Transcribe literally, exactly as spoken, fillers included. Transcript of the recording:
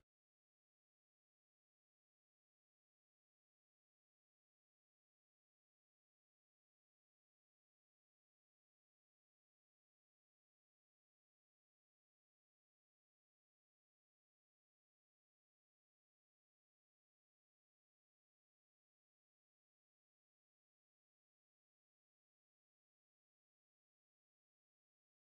(no speech)